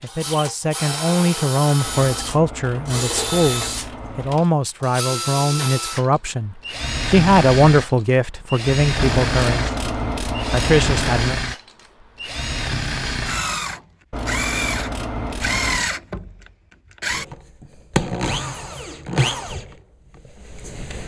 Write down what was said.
If it was second only to Rome for its culture and its schools, it almost rivaled Rome in its corruption. She had a wonderful gift for giving people courage. Patricius had no.